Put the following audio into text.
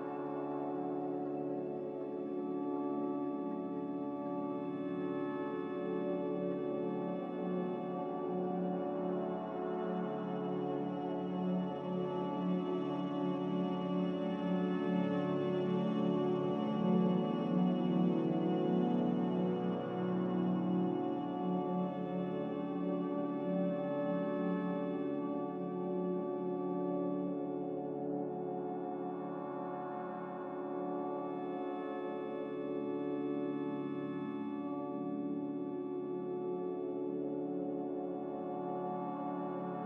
(no speech)